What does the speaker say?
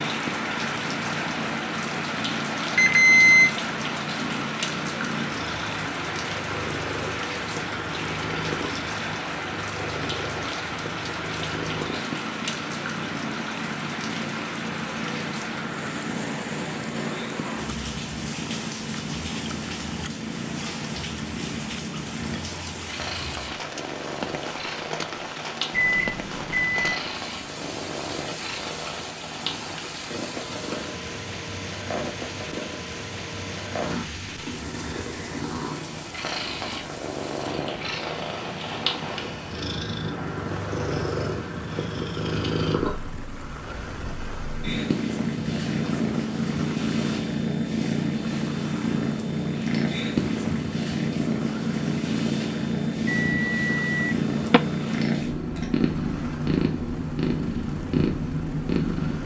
(no speech)